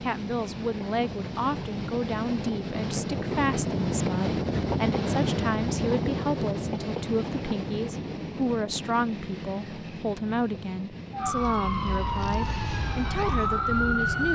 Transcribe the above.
Cap'n Bill's wooden leg would often go down deep and stick fast in this mud, and at such times he would be helpless until two of the Pinkies, who were a strong people, pulled him out again. "Salaam," he replied, "and tell her that the moon is new.